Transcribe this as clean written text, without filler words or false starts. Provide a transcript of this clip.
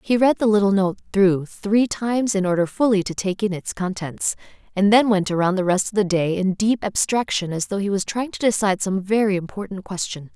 He read the little note through 3 times in order fully to take in its contents, and then went around the rest of the day in deep abstraction as though he was trying to decide some very important question.